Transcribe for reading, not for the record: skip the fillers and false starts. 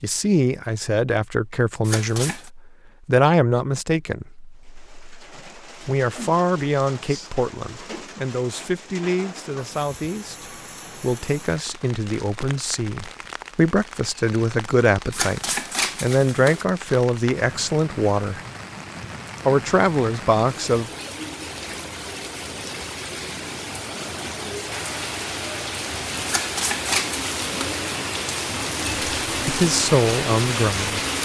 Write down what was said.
You see, I said, after careful measurement, that I am not mistaken. We are far beyond Cape Portland, and those 50 leagues to the southeast will take us into the open sea. We breakfasted with a good appetite, and then drank our fill of the excellent water. Our traveler's box of his soul on the ground.